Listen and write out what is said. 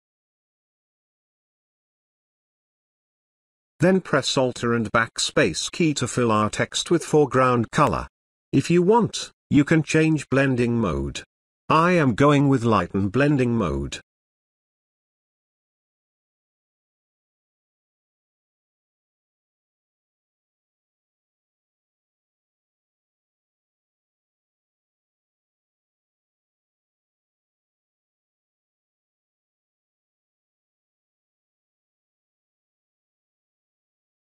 Then press Alt and backspace key to fill our text with foreground color. If you want, you can change blending mode. I am going with lighten blending mode.